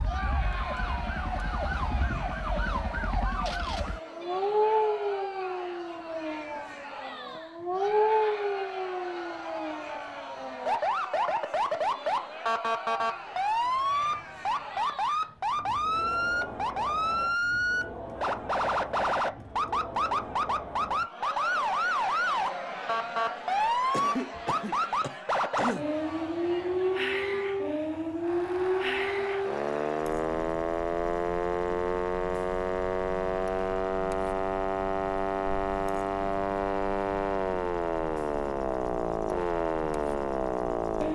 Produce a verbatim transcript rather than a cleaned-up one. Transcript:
(no speech)